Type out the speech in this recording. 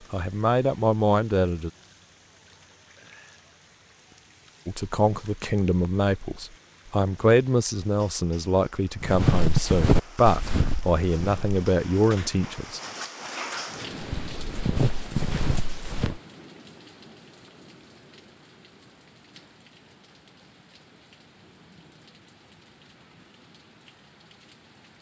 I have made up my mind that it is to conquer the kingdom of Naples. I am glad Mrs. Nelson is likely to come home soon, but I hear nothing about your intentions.